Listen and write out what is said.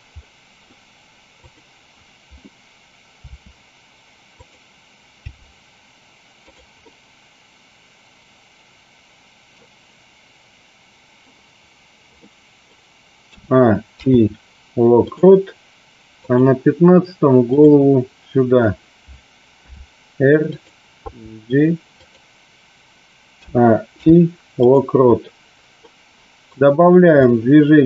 И локрот, а на 15-м голову сюда. R, G, и локрот. Добавляем движение.